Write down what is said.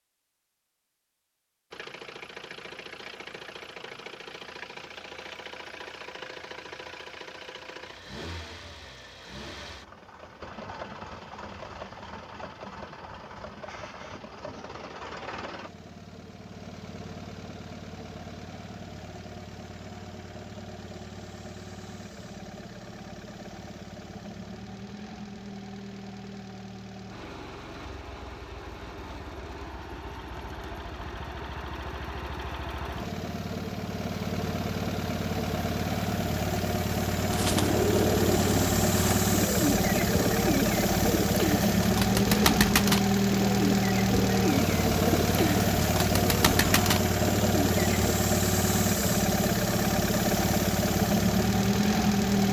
(no speech)